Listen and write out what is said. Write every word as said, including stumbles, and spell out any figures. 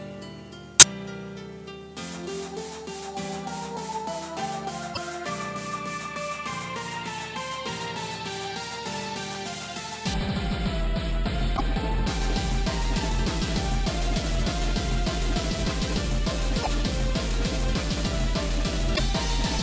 (no speech)